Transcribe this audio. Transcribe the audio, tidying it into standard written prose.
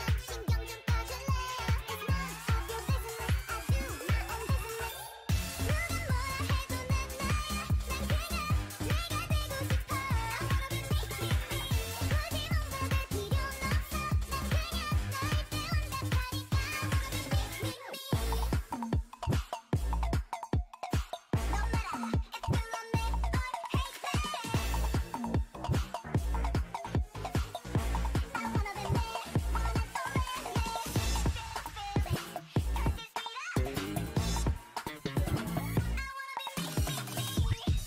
(no speech)